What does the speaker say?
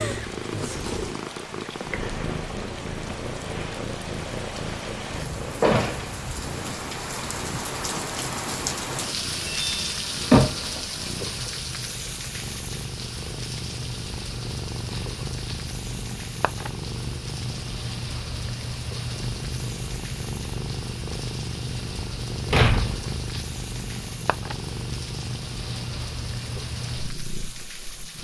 (no speech)